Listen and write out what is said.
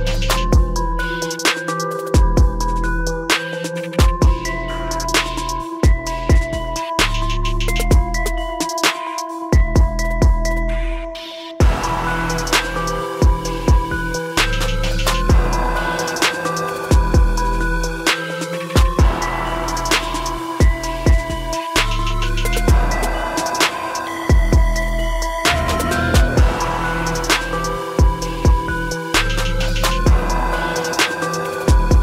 (no speech)